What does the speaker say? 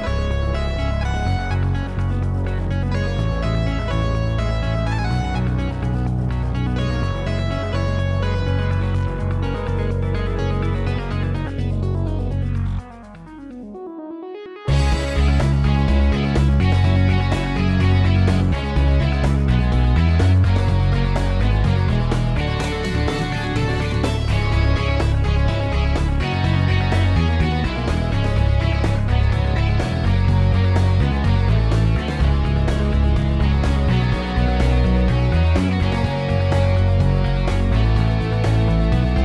(no speech)